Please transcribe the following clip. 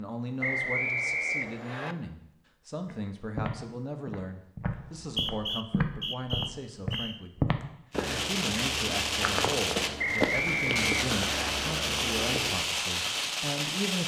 and only knows what it has succeeded in learning. Some things perhaps it will never learn. This is a poor comfort, but why not say so frankly? Human nature acts as a whole, where everything we do, consciously or unconsciously, and even if